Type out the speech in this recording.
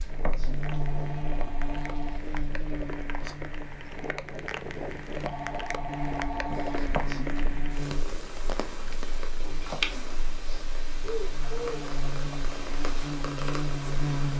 (no speech)